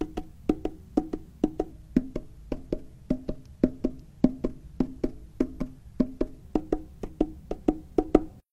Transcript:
(no speech)